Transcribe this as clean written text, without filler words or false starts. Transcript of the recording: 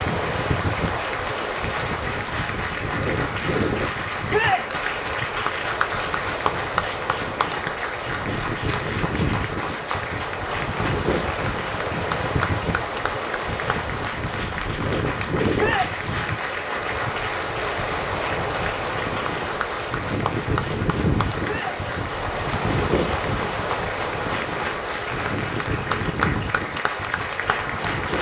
(no speech)